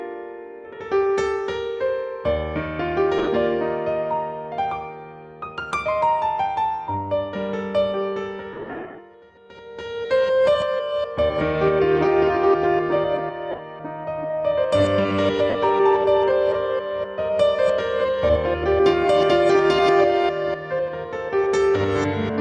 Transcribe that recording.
(no speech)